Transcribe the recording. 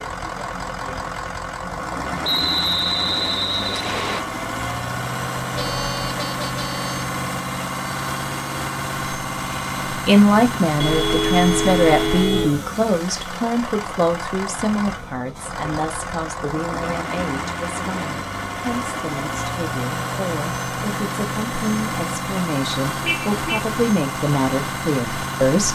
In like manner, if the transmitter at B be closed, current would flow through similar parts and thus cause the relay at A to respond. Hence, the next figure, 4, with its accompanying explanation, will probably make the matter clear. First,